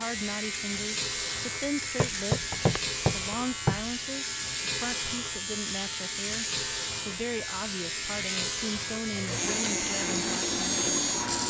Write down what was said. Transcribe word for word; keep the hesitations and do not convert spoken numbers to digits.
hard, knotty fingers, the thin, straight lips, the long silences, the front teeth that didn't match her hair, the very obvious parting that seemed sewn in with burning thread on black night.